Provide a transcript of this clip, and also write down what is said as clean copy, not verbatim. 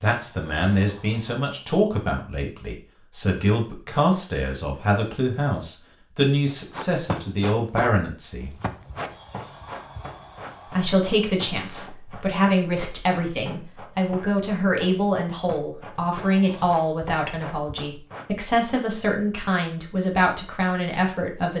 "That's the man there's been so much talk about lately, Sir Gilbert Carstairs, of Hathercleugh House, the new successor to the old baronetcy." "I shall take the chance, but having risked everything, I will go to her able and whole, offering it all without an apology." Excess of a certain kind was about to crown an effort of